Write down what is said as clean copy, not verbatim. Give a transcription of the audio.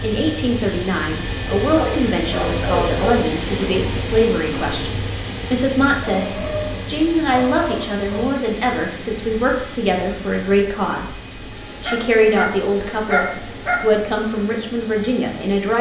In 1839, a World's Convention was called in London to debate the slavery question. Mrs. Mott said, "James and I loved each other more than ever since we worked together for a great cause." She carried out the old couple who had come from Richmond, Virginia, in a dry